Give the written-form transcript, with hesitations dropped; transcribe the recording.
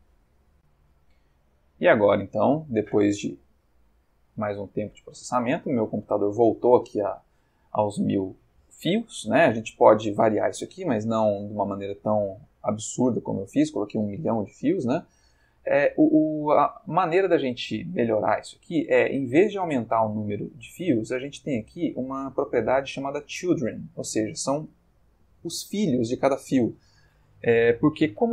E agora, então, depois de mais um tempo de processamento, o meu computador voltou aqui aos 1000 fios, né? A gente pode variar isso aqui, mas não de uma maneira tão absurda como eu fiz, coloquei 1 milhão de fios, né? A maneira da gente melhorar isso aqui em vez de aumentar o número de fios, a gente tem aqui uma propriedade chamada children, ou seja, são os filhos de cada fio. Porque como